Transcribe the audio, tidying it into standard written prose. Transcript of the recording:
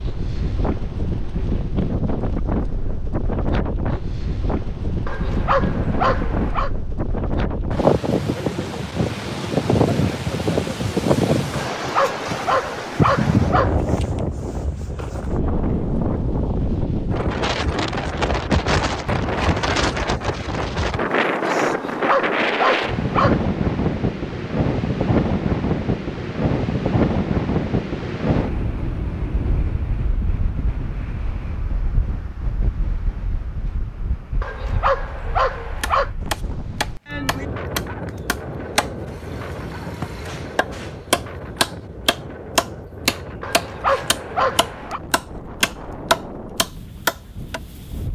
(no speech)